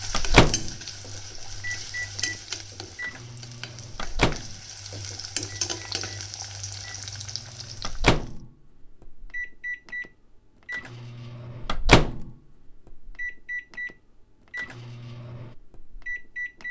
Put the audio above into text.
(no speech)